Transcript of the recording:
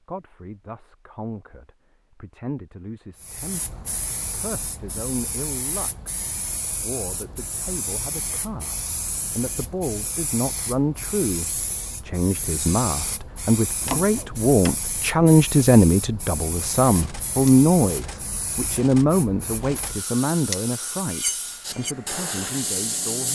Godfrey thus conquered, pretended to lose his temper, cursed his own ill luck, swore that the table had a cast, and that the balls did not run true, changed his mast, and with great warmth challenged his enemy to double the sum, for noise, which in a moment awaked his Amanda in a fright, and for the present engaged all